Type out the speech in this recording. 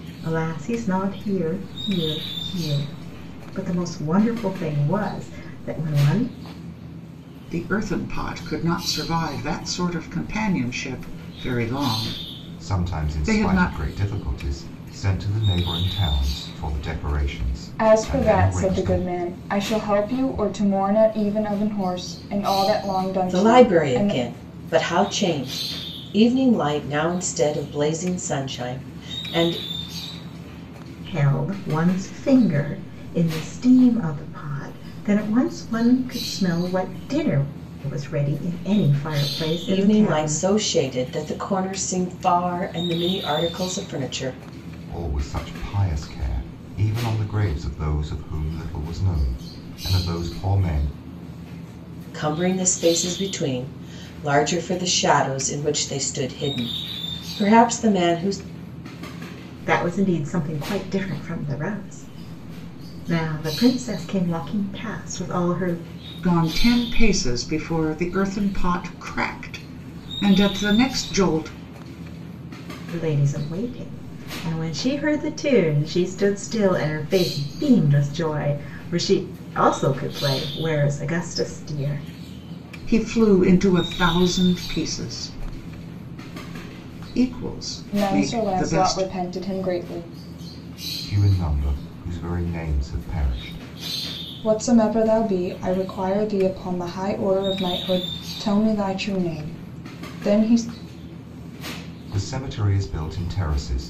Alas, he's not here. But the most wonderful thing was that when the earthen pot could not survive that sort of companionship very long. Sometimes, in spite of great difficulties, sent to the neighboring towns for the decorations. As for that, said the good man, I shall help you, or to mourn at even of an horse, and all that long done. The library again, but how changed! Evening light now instead of blazing sunshine, and held one's finger in the steam of the pot, then at once one could smell what dinner was ready in any fireplace. Evening light so shaded that the corners seemed far, and the many articles of furniture. All with such pious care, even on the graves of those of whom little was known, and of those poor men. Cumbering the spaces between, larger for the shadows in which they stood hidden. Perhaps the man whose... That was indeed something quite different from the rose. Now the princess came walking past with all her... Gone 10 paces before the earthen pot cracked, and at the next jolt... The ladies in waiting. And when she heard the tune, she stood still, and her face beamed with joy, for she also could play Where's Augustus Dear. He flew into 1,000 pieces. Equals make Sir Lancelot repented him greatly. Few in number, whose very names have perished. Whatsoever thou be, I require thee upon the high order of knighthood, tell me thy true name. Then he... The cemetery is built in terraces,